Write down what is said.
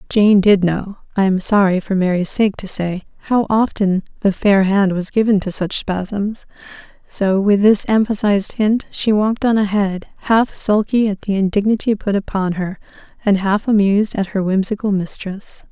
Jane did know, I am sorry for Mary's sake to say, how often the fair hand was given to such spasms. So with this emphasized hint, she walked on ahead, half sulky at the indignity put upon her, and half amused at her whimsical mistress.